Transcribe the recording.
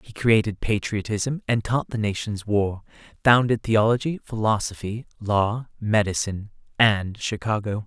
He created patriotism and taught the nation's war, founded theology, philosophy, law, medicine, and Chicago.